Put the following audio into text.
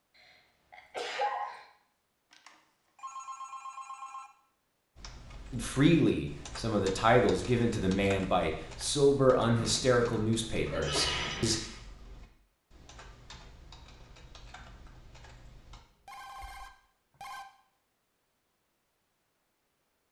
Freely, some of the titles given to the man by sober, unhysterical newspapers.